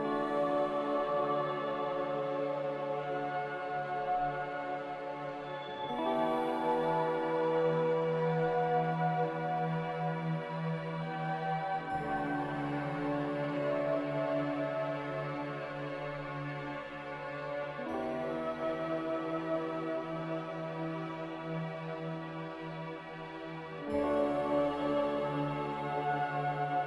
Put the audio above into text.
(no speech)